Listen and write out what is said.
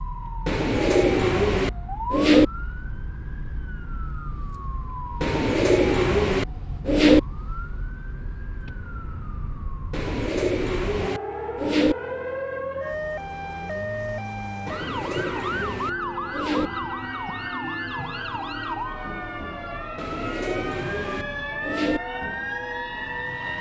(no speech)